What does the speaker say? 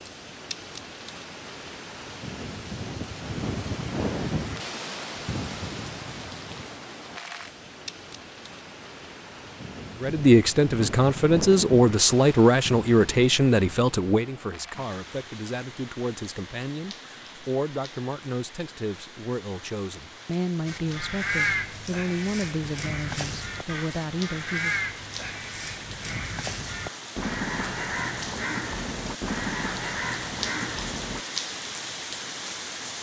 He regretted the extent of his confidences, or the slight irrational irritation that he felt at waiting for his car affected his attitude towards his companion, or Dr. Martineau's tentatives were ill-chosen. Man might be respected with only one of these advantages, but without either he was...